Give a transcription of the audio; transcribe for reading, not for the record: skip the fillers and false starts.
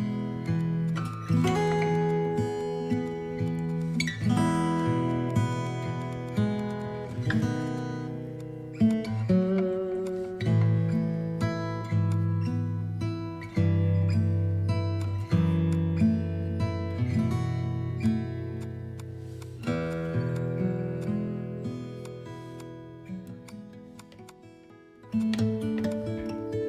(no speech)